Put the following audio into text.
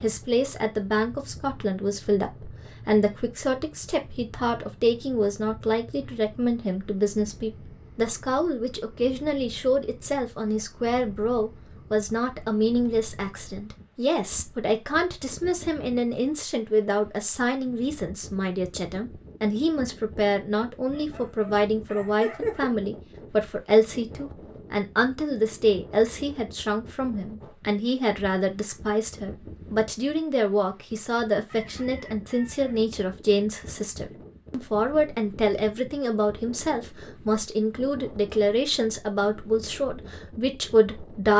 His place at the Bank of Scotland was filled up, and the quixotic step he thought of taking was not likely to recommend him to business people. The scowl which occasionally showed itself on his square brow was not a meaningless accident. "Yes, but I can't dismiss him in an instant without assigning reasons, my dear Chatham. And he must prepare not only for providing for a wife and family, but for Elsie too." And until this day Elsie had shrunk from him, and he had rather despised her. But during their walk he saw the affectionate and sincere nature of Jane's sister. To come forward and tell everything about himself must include declarations about Bulstrode which would